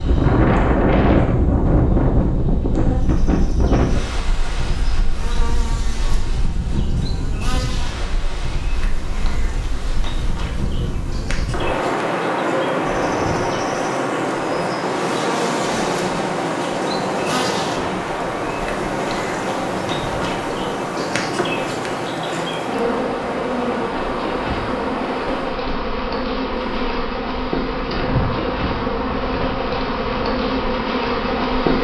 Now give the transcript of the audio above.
(no speech)